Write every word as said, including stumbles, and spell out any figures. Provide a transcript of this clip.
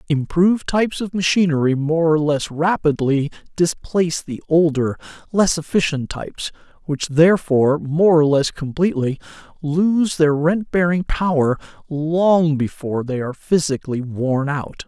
Improved types of machinery more or less rapidly displace the older, less efficient types, which therefore, more or less completely, lose their rent-bearing power long before they are physically worn out.